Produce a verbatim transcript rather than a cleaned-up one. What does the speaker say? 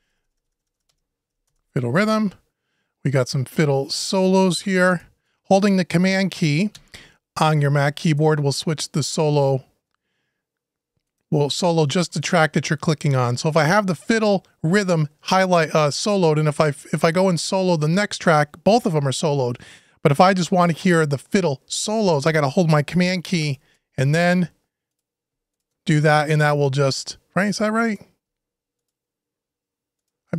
Fiddle rhythm. We got some fiddle solos here. Holding the command key on your Mac keyboard will switch the solo, will solo just the track that you're clicking on. So if I have the fiddle rhythm highlight uh, soloed, and if I if I go and solo the next track, both of them are soloed. But if I just want to hear the fiddle solos, I got to hold my command key and then do that, and that will just, right? Is that right? I